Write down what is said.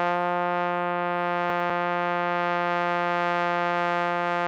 (no speech)